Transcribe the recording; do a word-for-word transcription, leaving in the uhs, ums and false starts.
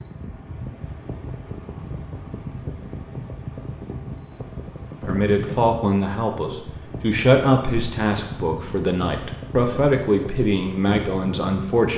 permitted Falkland the helpless to shut up his task book for the night, prophetically pitying Magdalen's unfortunate